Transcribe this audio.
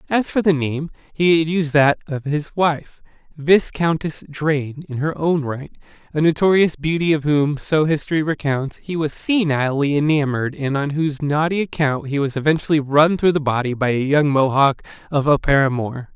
As for the name, he had used that of his wife, Viscountess Drane, in her own right, a notorious beauty of whom, so history recounts, he was senilely enamored and on whose naughty account he was eventually run through the body by a young Mohawk of a paramour.